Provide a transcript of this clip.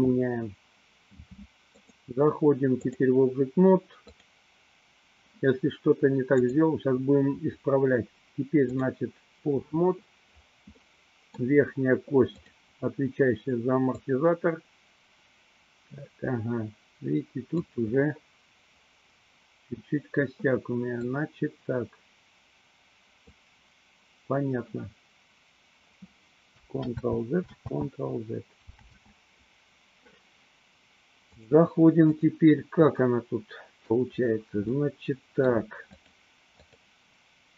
Меняем. Заходим теперь в ObjectNode. Если что-то не так сделал, сейчас будем исправлять. Теперь, значит, PostMod. Верхняя кость, отвечающая за амортизатор. Так, ага. Видите, тут уже чуть-чуть косяк у меня. Значит, так. Понятно. Ctrl-Z, Ctrl-Z. Заходим теперь, как она тут получается. Значит, так.